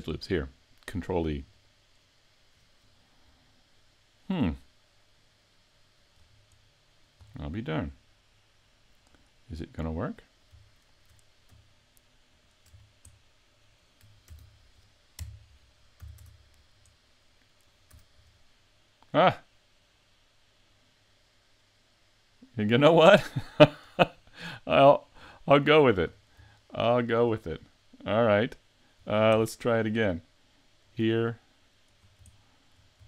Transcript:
loops here. Control E. I'll be darned. Is it going to work? Ah! You know what? I'll go with it. I'll go with it. All right. Let's try it again. Here.